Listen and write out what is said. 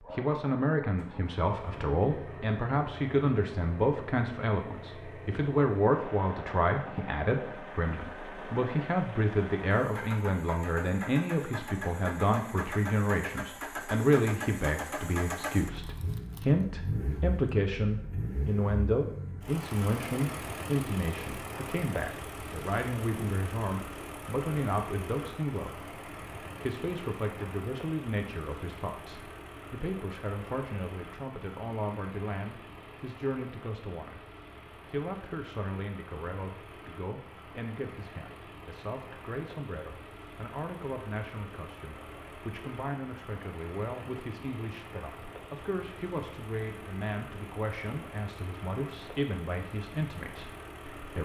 He was an American himself, after all, and perhaps he could understand both kinds of eloquence. If it were worthwhile to try, he added, grimly. But he had breathed the air of England longer than any of his people had done for 3 generations, and really he begged to be excused. Hint, implication, innuendo, insinuation, intimation. He came back, the writing written under his arm, buttoning up with dogskin glove. His face reflected the resolute nature of his thoughts. The papers had unfortunately trumpeted all over the land his journey to Costaguana. He left her suddenly in the corral to go and get his hand, a soft grey sombrero, an article of national costume, which combined unexpectedly well with his English setup. Of course, he was too great a man to be questioned as to his motives, even by his intimates. A